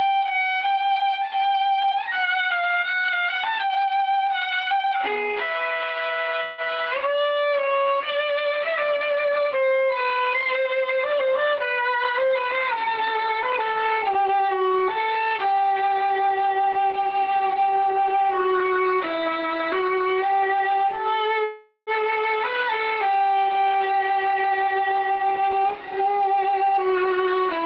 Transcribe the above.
(no speech)